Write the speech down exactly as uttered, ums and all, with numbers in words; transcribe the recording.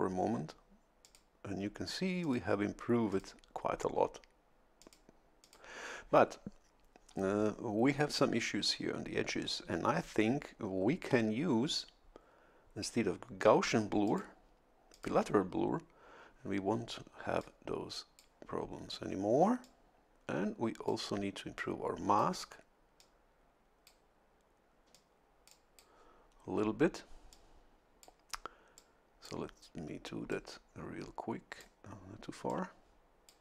for a moment, and you can see we have improved it quite a lot. But uh, we have some issues here on the edges, and I think we can use, instead of Gaussian blur, bilateral blur, and we won't have those problems anymore. And we also need to improve our mask a little bit. So let me do that real quick. Uh, not too far.